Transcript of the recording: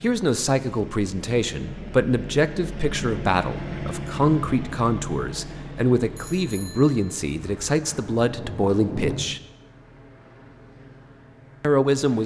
Here's no psychical presentation, but an objective picture of battle, of concrete contours, and with a cleaving brilliancy that excites the blood to boiling pitch. Heroism was